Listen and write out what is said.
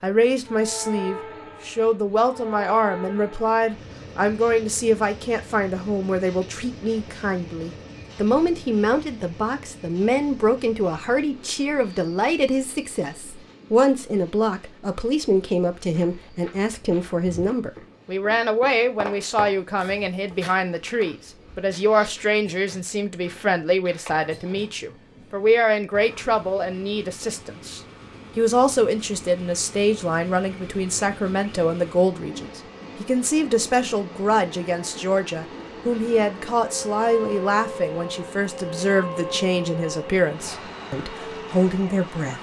I raised my sleeve, showed the welt on my arm, and replied, "I'm going to see if I can't find a home where they will treat me kindly." The moment he mounted the box, the men broke into a hearty cheer of delight at his success. Once in a block, a policeman came up to him and asked him for his number. "We ran away when we saw you coming and hid behind the trees. But as you are strangers and seem to be friendly, we decided to meet you. For we are in great trouble and need assistance." He was also interested in a stage line running between Sacramento and the gold regions. He conceived a special grudge against Georgia, whom he had caught slyly laughing when she first observed the change in his appearance. Holding their breath,